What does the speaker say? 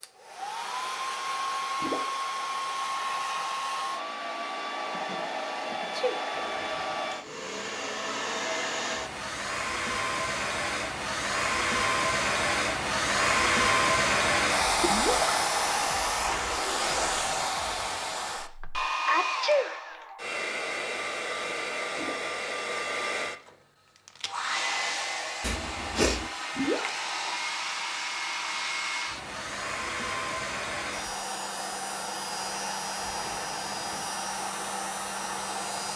(no speech)